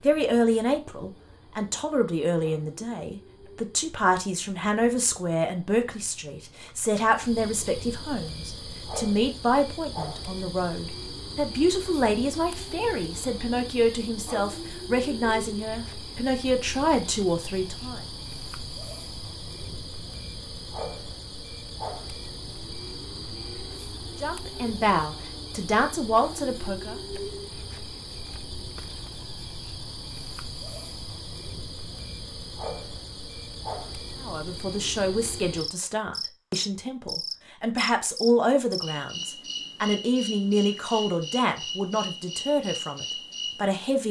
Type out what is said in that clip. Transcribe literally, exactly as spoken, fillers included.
Very early in April, and tolerably early in the day, the two parties from Hanover Square and Berkeley Street set out from their respective homes to meet by appointment on the road. "That beautiful lady is my fairy," said Pinocchio to himself, recognizing her. Pinocchio tried two or three times. Jump and bow, to dance a waltz and a polka. Hour before the show was scheduled to start. Mission Temple, and perhaps all over the grounds, and an evening merely cold or damp would not have deterred her from it, but a heavy